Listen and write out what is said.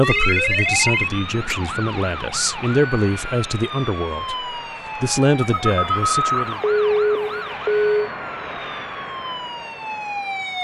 Another proof of the descent of the Egyptians from Atlantis, in their belief as to the underworld. This land of the dead was situated...